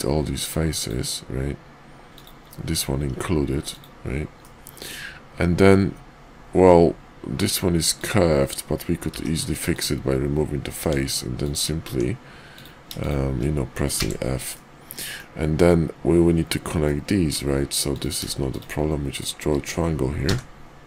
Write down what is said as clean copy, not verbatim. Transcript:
all these faces, right? This one included, right? And then, well, this one is curved, but we could easily fix it by removing the face and then simply, you know, pressing F. And then we will need to connect these, right? So this is not a problem. We just draw a triangle here.